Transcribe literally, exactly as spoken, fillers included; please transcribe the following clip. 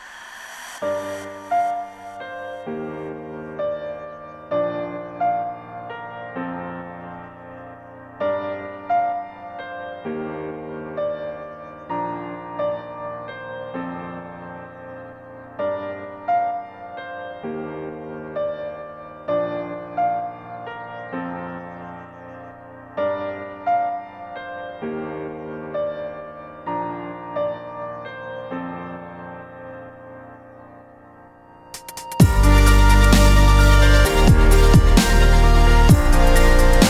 (no speech)